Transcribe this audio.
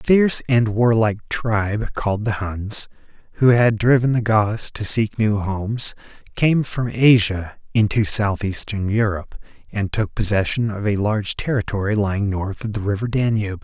fierce and warlike tribe called the Huns, who had driven the Goths to seek new homes, came from Asia into southeastern Europe and took possession of a large territory lying north of the river Danube.